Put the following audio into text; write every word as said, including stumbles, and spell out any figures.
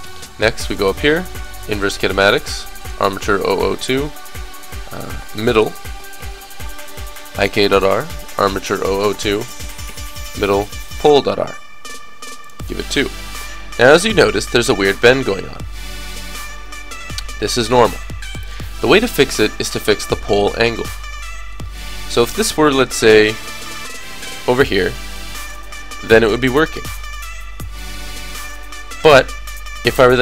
Next we go up here, inverse kinematics, armature zero zero two, uh, middle, ik.r, armature zero zero two, middle, pole.r. Give it two. Now as you notice, there's a weird bend going on. This is normal. The way to fix it is to fix the pole angle. So if this were, let's say, over here, then it would be working. But if I were